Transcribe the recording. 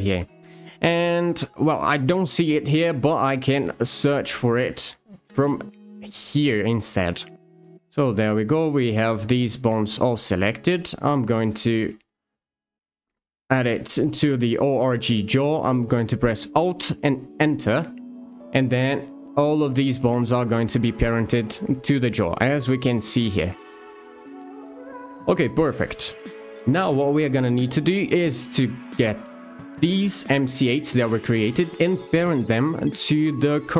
here. And, well, I don't see it here, but I can search for it from here instead. So there we go, we have these bonds all selected. I'm going to add it to the ORG jaw. I'm going to press Alt and Enter, and then all of these bonds are going to be parented to the jaw, as we can see here. Okay, perfect. Now what we are gonna need to do is to get these MC8s that were created and parent them to the